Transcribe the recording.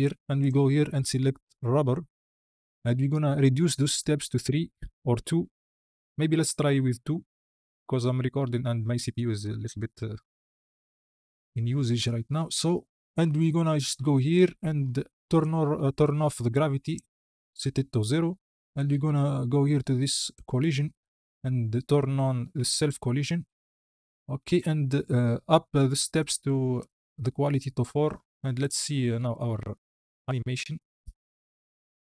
here, and we go here and select rubber, and we're gonna reduce those steps to 3 or 2. Maybe let's try with 2 because I'm recording and my CPU is a little bit in usage right now. So, and we're gonna just go here and turn off the gravity, set it to 0, and we're gonna go here to this collision and turn on the self collision. Okay, and up the steps to the quality to 4, and let's see now our animation.